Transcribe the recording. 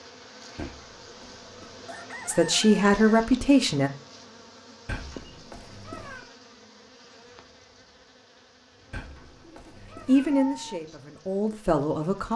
that she had her reputation at even in the shape of an old fellow of a